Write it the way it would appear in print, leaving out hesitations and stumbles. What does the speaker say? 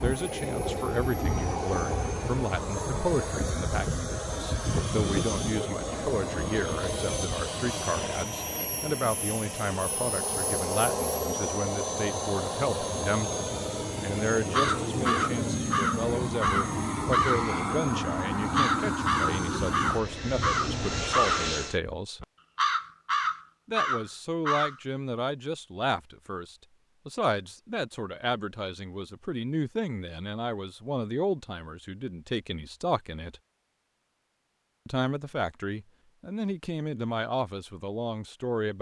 There's a chance for everything you have learned, from Latin to poetry in the packing business, though we don't use much poetry here except in our streetcar ads, and about the only time our products are given Latin names is when the State Board of Health condemns them. And there are just as many chances for fellows ever, but they're a little gun-shy and you can't catch them by any such coarse method as putting salt in their tails. That was so like Jim that I just laughed at first. Besides, that sort of advertising was a pretty new thing then, and I was one of the old-timers who didn't take any stock in it. Time at the factory, and then he came into my office with a long story about